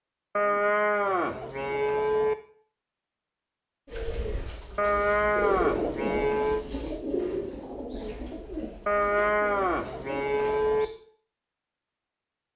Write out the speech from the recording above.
(no speech)